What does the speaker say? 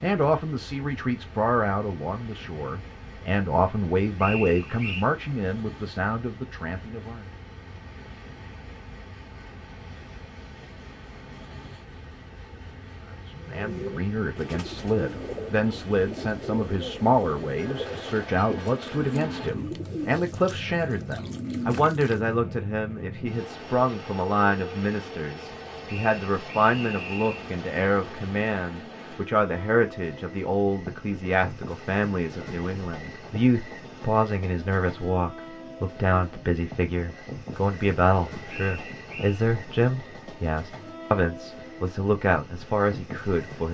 and often the sea retreats far out along the shore, and often wave by wave comes marching in with the sound of the tramping of arms. And the green earth against Slid. Then Slid sent some of his smaller waves to search out what stood against him, and the cliffs shattered them. I wondered as I looked at him if he had sprung from a line of ministers, if he had the refinement of look and air of command which are the heritage of the old ecclesiastical families of New England. The youth, pausing in his nervous walk, looked down at the busy figure. Going to be a battle, sure. Is there, Jim? He asked. Providence was to look out as far as he could for